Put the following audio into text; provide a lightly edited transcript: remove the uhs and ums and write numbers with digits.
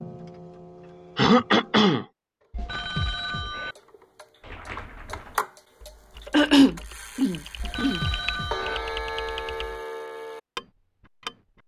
(no speech)